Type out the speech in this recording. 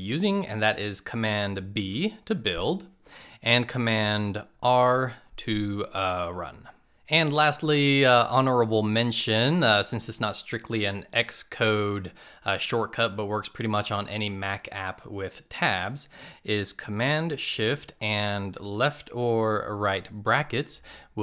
using, and that is Command B to build and Command R to run. And lastly, honorable mention, since it's not strictly an Xcode shortcut, but works pretty much on any Mac app with tabs, is Command Shift and left or right brackets